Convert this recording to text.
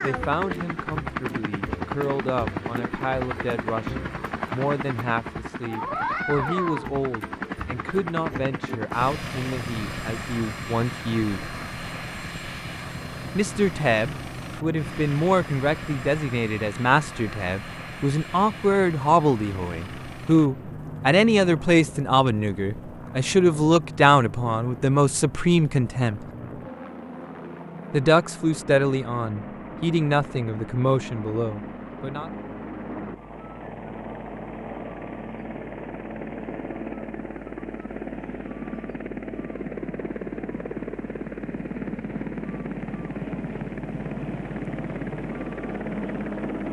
They found him comfortably curled up on a pile of dead rushes, more than half asleep, for he was old and could not venture out in the heat as he once used. Mr. Tebb, who would have been more correctly designated as Master Tebb, was an awkward hobbledehoy, who, at any other place than Ahmednugger, I should have looked down upon with the most supreme contempt. The ducks flew steadily on, heeding nothing of the commotion below, but not...